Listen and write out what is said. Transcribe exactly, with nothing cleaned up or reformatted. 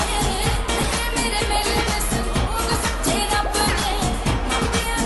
(no speech)